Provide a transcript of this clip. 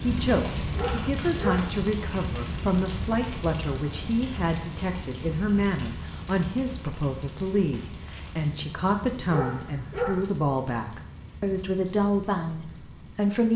He joked to give her time to recover from the slight flutter which he had detected in her manner on his proposal to leave, and she caught the tone and threw the ball back. Closed with a dull bang, and from the